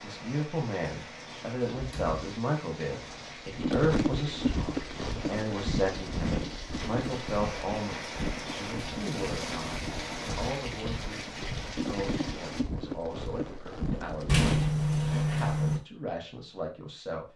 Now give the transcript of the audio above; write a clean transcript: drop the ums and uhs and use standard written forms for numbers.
This beautiful man evidently felt as Michael did. If the earth was a storm, and was set in heaven, Michael felt almost as a keyboard on, and all the voices told him was also a perfect allegory. What happens to rational select yourself?